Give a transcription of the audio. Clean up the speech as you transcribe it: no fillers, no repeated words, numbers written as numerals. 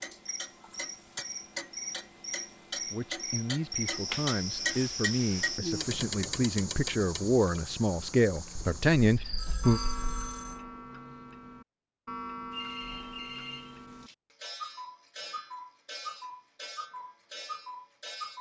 which in these peaceful times is for me a sufficiently pleasing picture of war on a small scale. D'Artagnan, who...